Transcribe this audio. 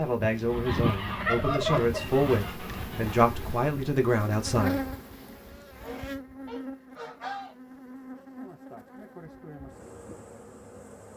saddlebags over his arm, opened the shutter its full width, and dropped quietly to the ground outside.